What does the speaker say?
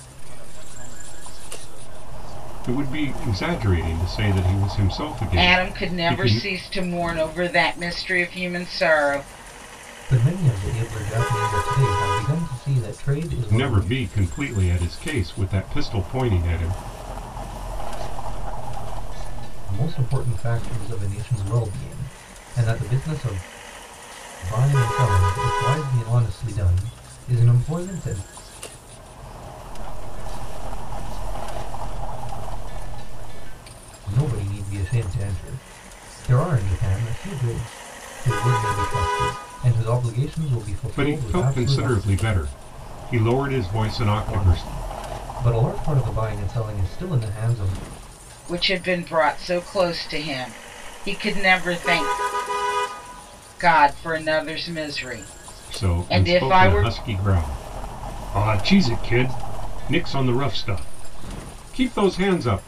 It would be exaggerating to say that he was himself again. Adam could never cease to mourn over that mystery of human sorrow. But many of the abler Japanese of today have begun to see that trade is... Never be completely at his case with that pistol pointing at him. The most important factors of a nation's well-being, and that the business of buying and selling, if wisely and honestly done, is an employment and... Nobody need be ashamed to enter. There are in Japan a few great whose word may be trusted, and whose obligations will be fulfilled. But he felt considerably better. He lowered his voice an octave. But a large part of the buying and selling is still in the hands of... which had been brought so close to him. He could never thank God for another's misery. So, and if I were... husky growl. Aw, cheese it, kid. Nix on the rough stuff. Keep those hands up.